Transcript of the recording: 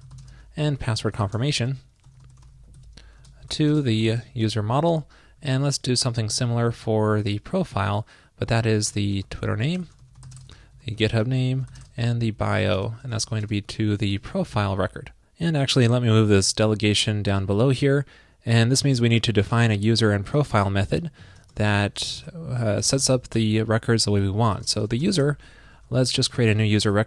and password confirmation to the user model. And let's do something similar for the profile, but that is the Twitter name, the GitHub name, and the bio, and that's going to be to the profile record. And actually, let me move this delegation down below here, and this means we need to define a user and profile method that sets up the records the way we want. So the user, let's just create a new user record.